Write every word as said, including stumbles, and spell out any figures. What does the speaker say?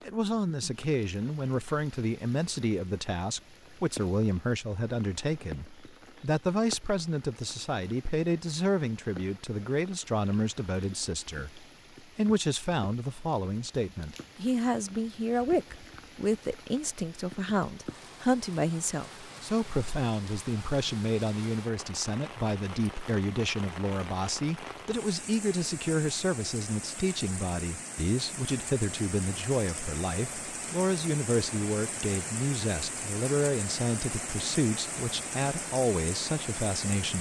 It was on this occasion, when referring to the immensity of the task which Sir William Herschel had undertaken, that the Vice President of the Society paid a deserving tribute to the great astronomer's devoted sister, in which is found the following statement. He has been here a week, with the instinct of a hound, hunting by himself. So profound was the impression made on the University Senate by the deep erudition of Laura Bassi that it was eager to secure her services in its teaching body. These, which had hitherto been the joy of her life, Laura's university work gave new zest to the literary and scientific pursuits which had always such a fascination